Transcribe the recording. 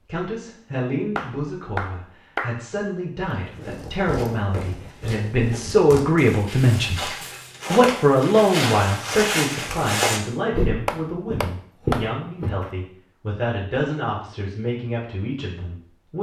Countess Helene Bezukhova had suddenly died of that terrible malady that had been so agreeable to mention. What for a long while especially surprised and delighted him were the women, young and healthy, without a dozen officers making up to each of them.